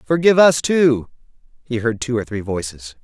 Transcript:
"Forgive us too," he heard 2 or 3 voices.